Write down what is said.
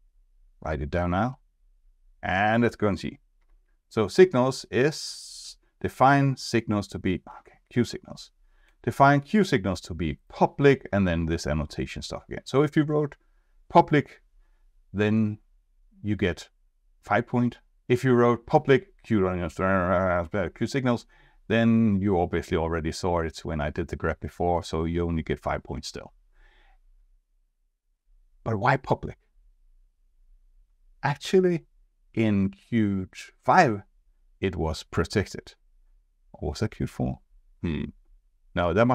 Write it down now. And let's go and see. So signals is define signals to be, okay, Q signals. Define Q signals to be public, and then this annotation stuff again. So if you wrote public, then you get 5 point. If you wrote public Q signals, then you obviously already saw it when I did the grep before, so you only get 5 points still. But why public? Actually, in Qt5, it was protected. Or was that Qt4? No, that